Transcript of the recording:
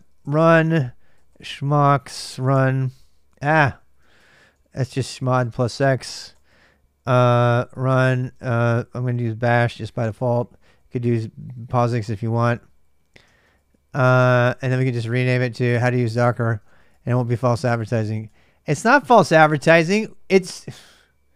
run, schmucks, run, that's just mod plus X, run, I'm going to use bash just by default. You could use POSIX if you want. And then we can just rename it to how to use Docker, and it won't be false advertising. It's not false advertising. It's